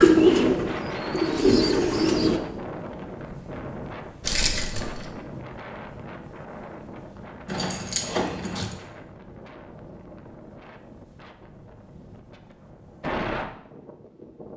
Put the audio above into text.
(no speech)